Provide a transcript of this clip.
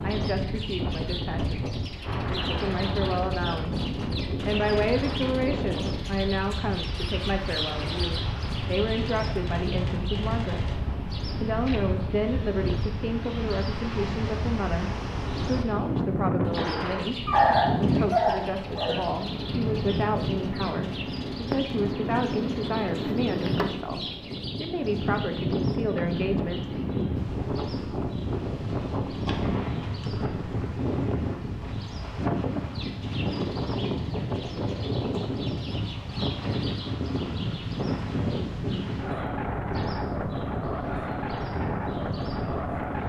I have just received my dispatches, taking my farewell of Alan. And by way of acceleration, I am now come to take my farewell of you. They were interrupted by the entrance of Margaret, and Eleanor was then at liberty to think over the representations of her mother, to acknowledge the probability of many, and hope for the justice of all. She was without any power, because she was without any desire of command of herself. It may be proper to conceal their engagement.